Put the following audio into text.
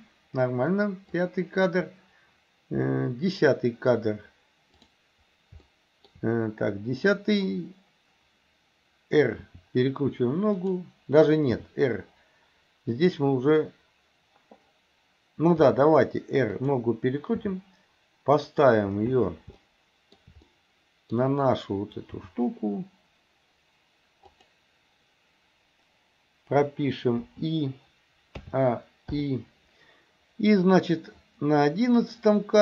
Нормально. 5-й кадр. 10-й кадр. Так, 10-й. R. Перекручиваем ногу. Даже нет. R. Здесь мы уже... Ну да, давайте R. Ногу перекрутим. Поставим ее на нашу вот эту штуку. Пропишем И. И. И значит на 11-м кадре.